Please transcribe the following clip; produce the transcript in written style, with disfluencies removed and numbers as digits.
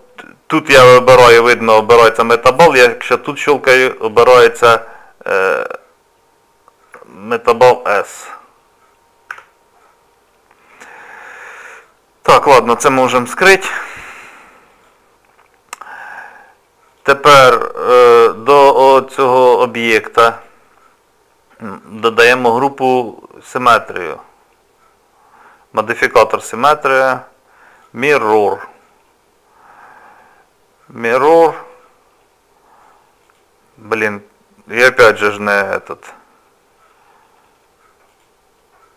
тут я обираю, видно, обирається метабал, якщо тут щелкаю, обирається метабал S. Так, ладно, це можемо скрити. Тепер до цього об'єкта додаємо групу симетрію. Модифікатор симетрія. Mirror. Mirror. Блін, я опять же не